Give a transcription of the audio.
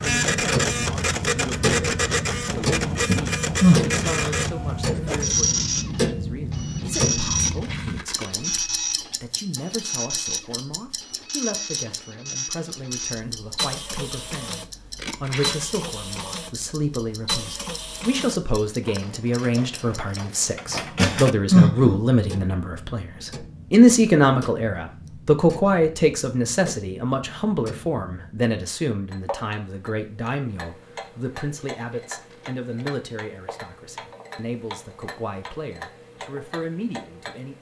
So much that is real. Is it possible, he exclaimed, that you never saw a silkworm moth? He left the guest room and presently returned with a white paper fan, on which a silkworm moth was sleepily reposing. We shall suppose the game to be arranged for a party of 6, though there is no rule limiting the number of players. In this economical era, the kokwai takes of necessity a much humbler form than it assumed in the time of the great daimyo, of the princely abbots, and of the military aristocracy. It enables the kokwai player to refer immediately to any